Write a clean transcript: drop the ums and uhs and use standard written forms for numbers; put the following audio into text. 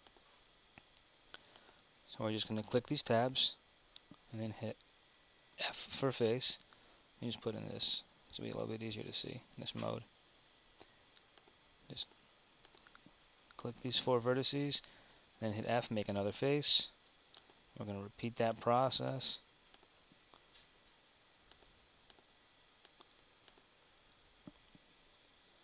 So we're just going to click these tabs and then hit F for face and just put in this. This will be a little bit easier to see in this mode. Just click these 4 vertices, then hit F, make another face. We're going to repeat that process.